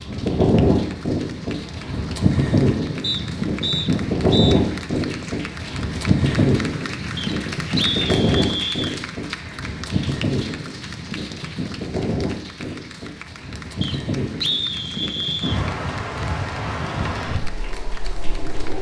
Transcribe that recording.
(no speech)